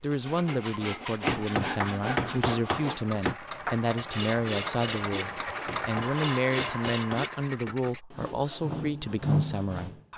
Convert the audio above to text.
There is one liberty accorded to women samurai which is refused to men, and that is to marry outside the rule. And women married to men not under the rule are also free to become samurai.